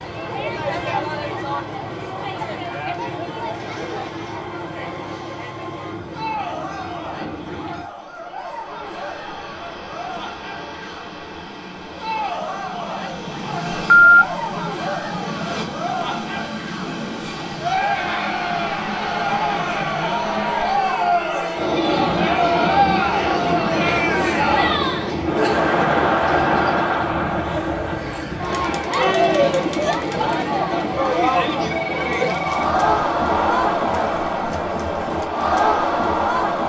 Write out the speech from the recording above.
(no speech)